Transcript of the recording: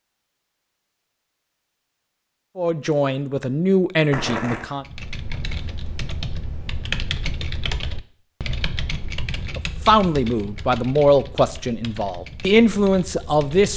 Or joined with a new energy in the profoundly moved by the moral question involved. The influence of this